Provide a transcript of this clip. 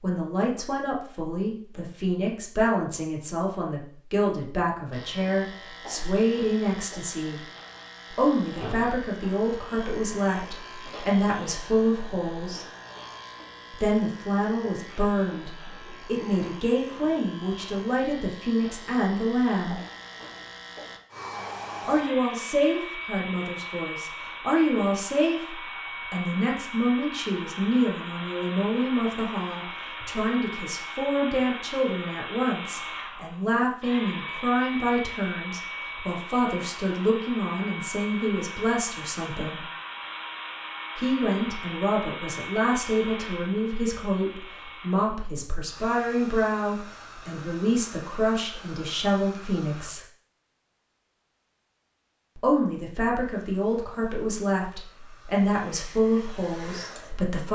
When the lights went up fully, the Phoenix, balancing itself on the gilded back of a chair, swayed in ecstasy. Only the fabric of the old carpet was left, and that was full of holes. Then the flannel was burned. It made a gay flame which delighted the Phoenix and the Lamb. "Are you all safe?" cried Mother's voice. "Are you all safe?" And the next moment she was kneeling on the linoleum of the hall, trying to kiss 4 damp children at once, and laughing and crying by turns, while Father stood looking on and saying he was blessed or something. He went, and Robert was at last able to remove his coat, mop his perspiring brow, and release the crushed and disheveled Phoenix. Only the fabric of the old carpet was left, and that was full of holes, but the